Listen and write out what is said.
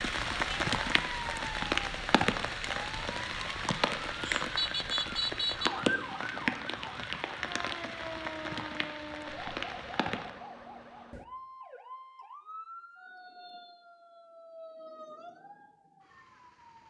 (no speech)